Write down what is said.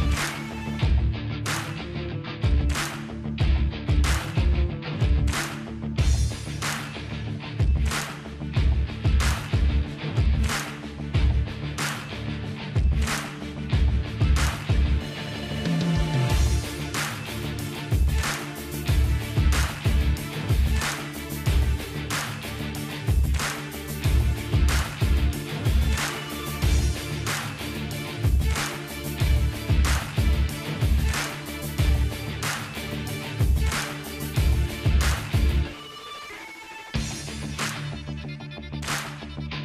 (no speech)